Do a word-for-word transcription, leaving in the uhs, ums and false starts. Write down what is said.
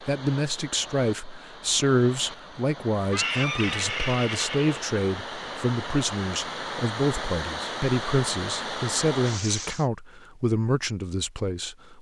That domestic strife serves likewise amply to supply the slave trade from the prisoners of both parties. Petty Princes, in settling his account with a merchant of this place,